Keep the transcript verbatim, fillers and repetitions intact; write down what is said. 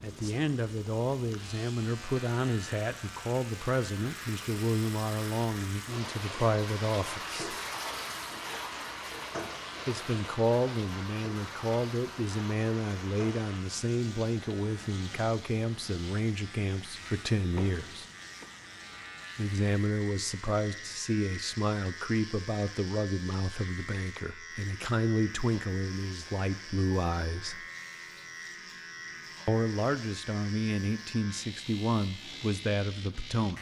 At the end of it all, the examiner put on his hat and called the president, Mister William R. Longley, into the private office. It's been called, and the man that called it is a man I've laid on the same blanket with in cow camps and ranger camps for ten years. The examiner was surprised to see a smile creep about the rugged mouth of the banker, and a kindly twinkle in his light blue eyes. Our largest army in eighteen sixty-one was that of the Potomac.